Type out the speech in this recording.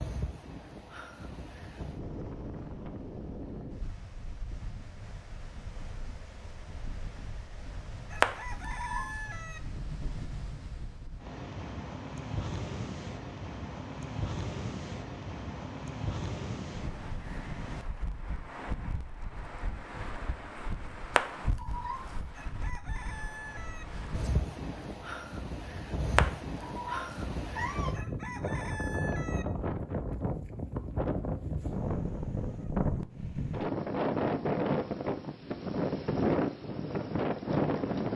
(no speech)